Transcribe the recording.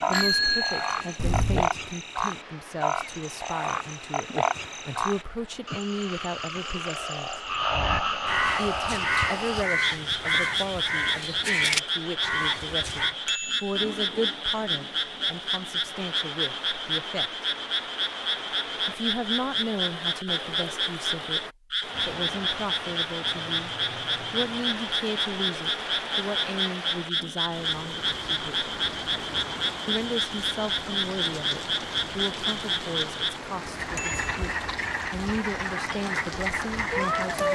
The most perfect have been fain to content themselves to aspire unto it, and to approach it only without ever possessing it. The attempt ever relishing of the quality of the thing to which it is directed, for it is a good part of, and consubstantial with, the effect. If you have not known how to make the best use of it, it was unprofitable to you, what need you care to lose it? To what end would you desire longer to keep it? He renders himself unworthy of it, who accounted for its cost with its fruit, and neither understands the blessing nor how to